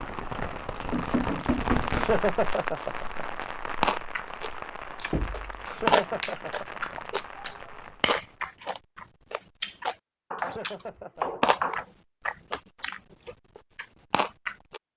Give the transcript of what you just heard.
(no speech)